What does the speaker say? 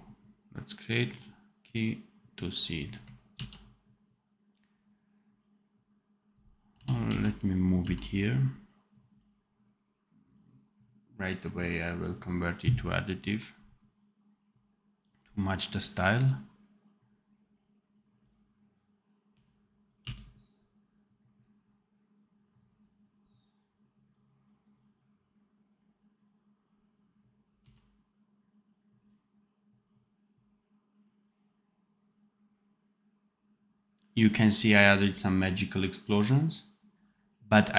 Let's create key to seed. Let me move it here. Right away I will convert it to additive to match the style. You can see I added some magical explosions, but